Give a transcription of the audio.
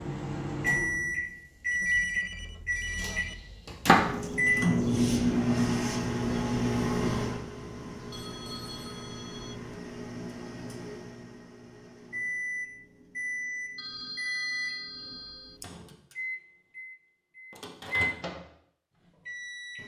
(no speech)